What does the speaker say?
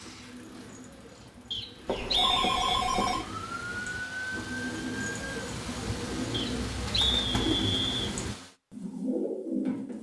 (no speech)